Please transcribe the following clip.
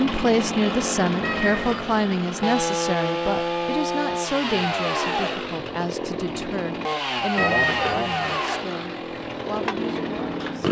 Placed near the summit, careful climbing is necessary, but it is not so dangerous or difficult as to deter anyone from putting on a show while the music plays.